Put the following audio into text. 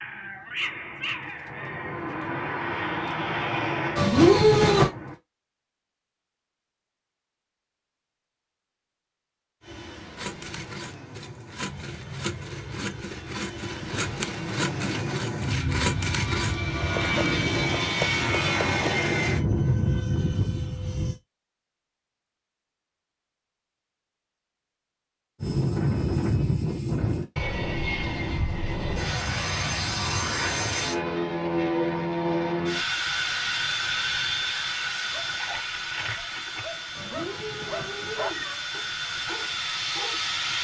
(no speech)